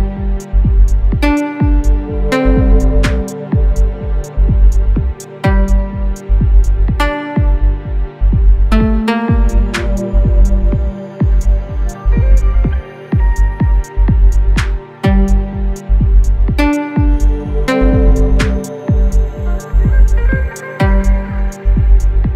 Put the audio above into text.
(no speech)